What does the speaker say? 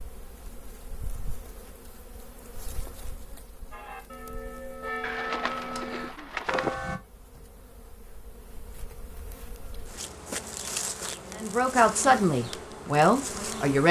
Broke out suddenly. Well, are you ready?